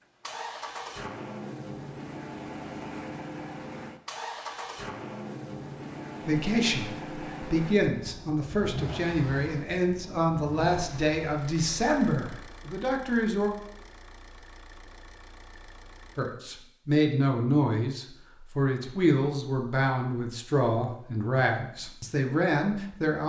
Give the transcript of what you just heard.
Vacation begins on the 1st of January and ends on the last day of December. The doctor's Hertz made no noise, for its wheels were bound with straw and rags. As they ran, their